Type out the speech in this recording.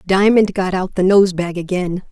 Diamond got out the nosebag again.